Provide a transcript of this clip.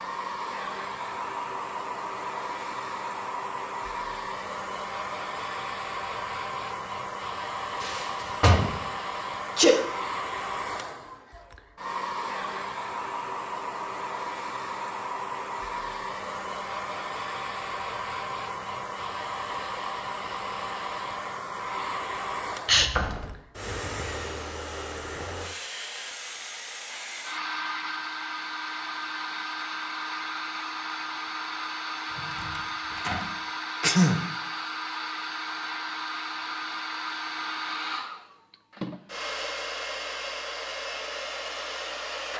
Chip.